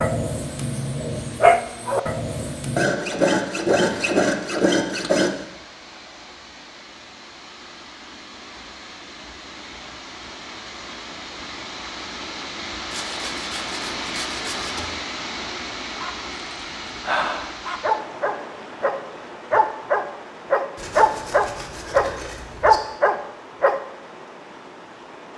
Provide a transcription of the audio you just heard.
(no speech)